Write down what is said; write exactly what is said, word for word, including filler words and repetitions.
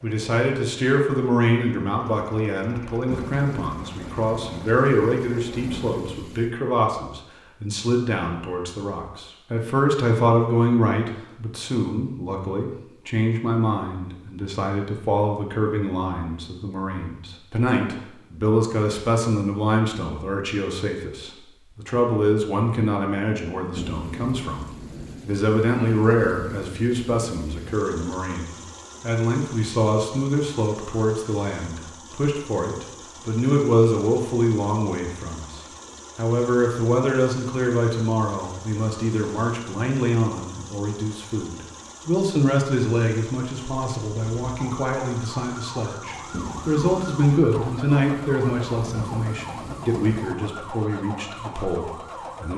We decided to steer for the moraine under Mount Buckley and, pulling the crampons, we crossed very irregular steep slopes with big crevasses and slid down towards the rocks. At first I thought of going right, but soon, luckily, changed my mind and decided to follow the curving lines of the moraines. Tonight, Bill has got a specimen of limestone with Archaeosathus. The trouble is, one cannot imagine where the stone comes from. It is evidently rare, as few specimens occur in the moraine. At length we saw a smoother slope towards the land, pushed for it, but knew it was a woefully long way from us. However, if the weather doesn't clear by tomorrow, we must either march blindly on or reduce food. Wilson rested his leg as much as possible by walking quietly beside the sledge. The result has been good, and tonight there is much less inflammation. It get weaker just before we reached the pole.